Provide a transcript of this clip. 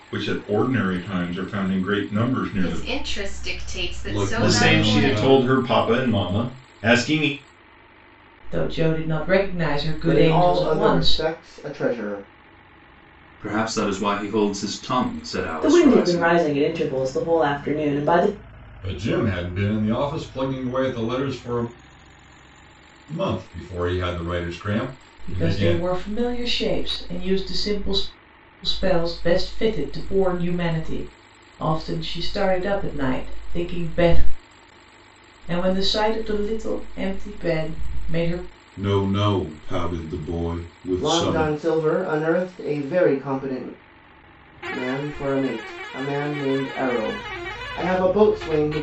which at ordinary times are found in great numbers near His interest dictates that so the same she had told her papa and mama, asking me. Though Joe did not recognize her good angels at once. Respects, a treasurer. Perhaps that is why he holds his tongue, said Alice. The wind had been rising at intervals the whole afternoon, and by the... But Jim hadn't been in the office plugging away at the letters for a month before he had the writer's cramp. Because they were familiar shapes and used the simple spells best fitted to born humanity. Often she started up at night, thinking Beth, and when the sight of the little empty bed made her... No, pouted the boy with Long John Silver unearthed a very competent man for a mate, a man named Arrow. I have a boatswain who